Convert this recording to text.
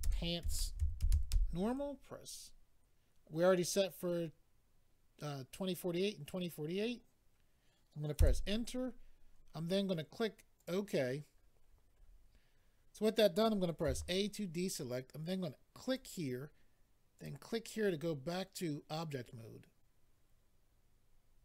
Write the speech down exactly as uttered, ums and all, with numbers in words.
pants normal, press. We already set for uh, twenty forty-eight and twenty forty-eight. I'm going to press enter. I'm then going to click OK. So with that done, I'm going to press A to deselect. I'm then going to click here, then click here to go back to object mode.